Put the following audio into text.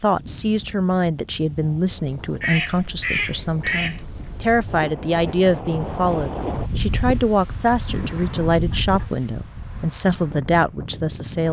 thought seized her mind that she had been listening to it unconsciously for some time. Terrified at the idea of being followed, she tried to walk faster to reach a lighted shop window, and settle the doubt which thus assailed her.